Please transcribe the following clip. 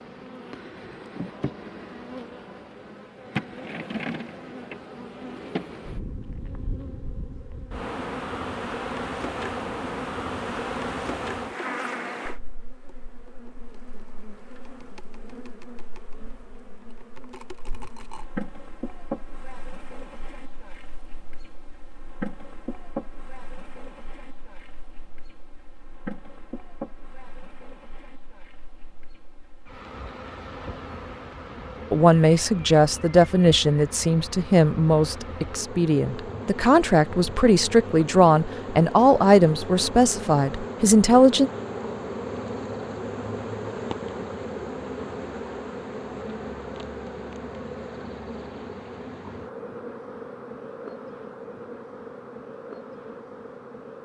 One may suggest the definition that seems to him most expedient. The contract was pretty strictly drawn, and all items were specified. His intelligence